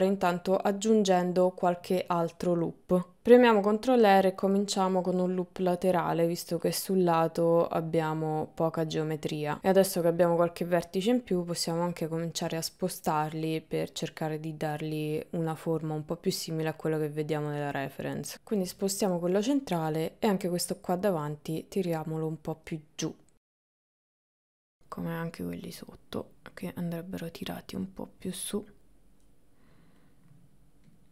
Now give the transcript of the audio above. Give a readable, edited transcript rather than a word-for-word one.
intanto aggiungendo qualche altro loop. Premiamo CTRL R e cominciamo con un loop laterale, visto che sul lato abbiamo poca geometria. E adesso che abbiamo qualche vertice in più possiamo anche cominciare a spostarli per cercare di dargli una forma un po' più simile a quello che vediamo nella reference. Quindi spostiamo quello centrale e anche questo qua davanti tiriamolo un po' più giù, come anche quelli sotto, che andrebbero tirati un po' più su.